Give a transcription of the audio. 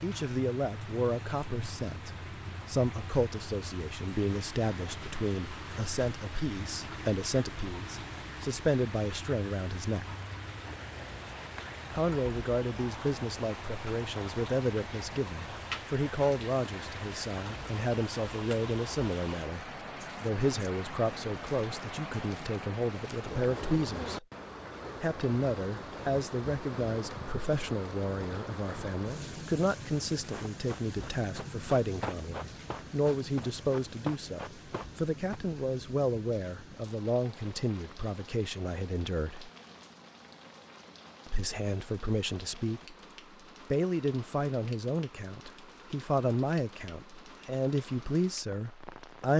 Each of the elect wore a copper cent, some occult association being established between a cent apiece and a centipedes, suspended by a string round his neck. Conway regarded these businesslike preparations with evident misgiving, for he called Rogers to his side and had himself arrayed in a similar manner, though his hair was cropped so close that you couldn't have taken hold of it with a pair of tweezers. Captain Nutter, as the recognized professional warrior of our family, could not consistently take me to task for fighting Conway, nor was he disposed to do so, for the captain was well aware of the long-continued provocation I had endured. His hand for permission to speak. Bailey didn't fight on his own account. He fought on my account, and if you please, sir, I'm